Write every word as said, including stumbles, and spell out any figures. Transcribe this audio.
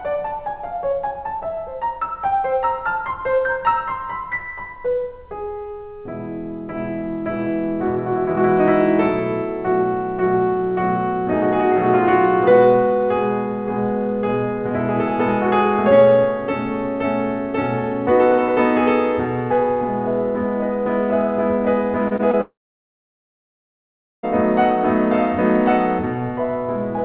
(no speech)